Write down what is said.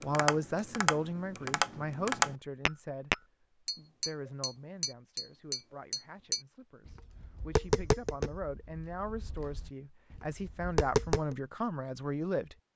While I was thus indulging my grief, my host entered and said, "There is an old man downstairs who has brought your hatchet and slippers, which he picked up on the road, and now restores to you, as he found out from one of your comrades where you lived.